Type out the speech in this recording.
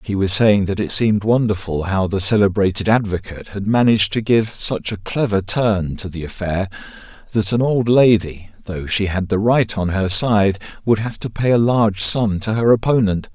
He was saying that it seemed wonderful how the celebrated advocate had managed to give such a clever turn to the affair that an old lady, though she had the right on her side, would have to pay a large sum to her opponent.